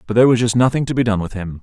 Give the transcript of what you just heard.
but there was just nothing to be done with him.